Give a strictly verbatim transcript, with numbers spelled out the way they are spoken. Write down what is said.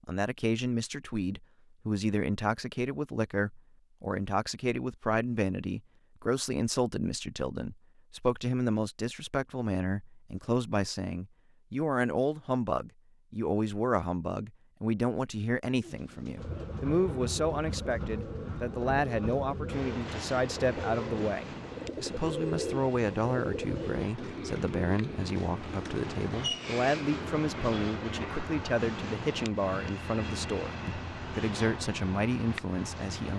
On that occasion, Mister Tweed, who was either intoxicated with liquor or intoxicated with pride and vanity, grossly insulted Mister Tilden, spoke to him in the most disrespectful manner, and closed by saying, "You are an old humbug. You always were a humbug, and we don't want to hear anything from you." The move was so unexpected that the lad had no opportunity to sidestep out of the way. "I suppose we must throw away a dollar or two, Gray," said the Baron as he walked up to the table. The lad leaped from his pony, which he quickly tethered to the hitching bar in front of the store. Could exert such a mighty influence as he